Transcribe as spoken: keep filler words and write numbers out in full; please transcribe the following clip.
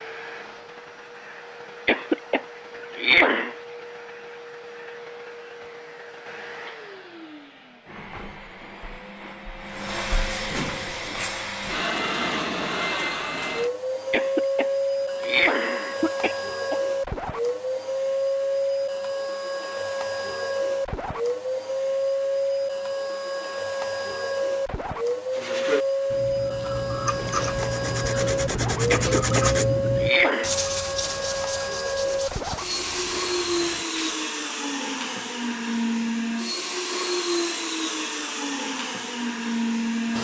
(no speech)